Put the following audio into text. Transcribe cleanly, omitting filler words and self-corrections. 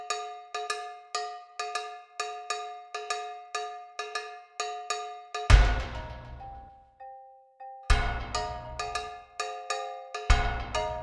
(no speech)